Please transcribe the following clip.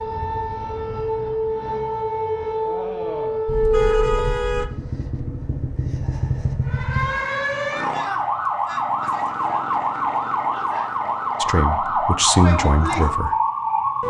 Stream, which soon joined the river.